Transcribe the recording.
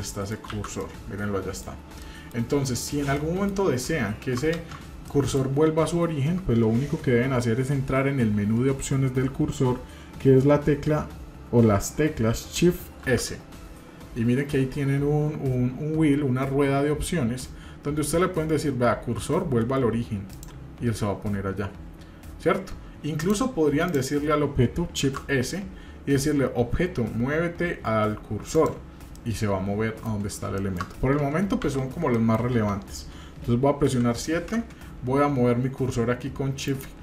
Está ese cursor, mírenlo, ya está. Entonces, si en algún momento desean que ese cursor vuelva a su origen, pues lo único que deben hacer es entrar en el menú de opciones del cursor, que es la tecla o las teclas Shift S. Y miren que ahí tienen un wheel, una rueda de opciones, donde ustedes le pueden decir, vea, cursor, vuelva al origen, y él se va a poner allá, ¿cierto? Incluso podrían decirle al objeto Shift S y decirle, objeto, muévete al cursor, y se va a mover a donde está el elemento. Por el momento pues son como los más relevantes. Entonces voy a presionar 7, voy a mover mi cursor aquí con Shift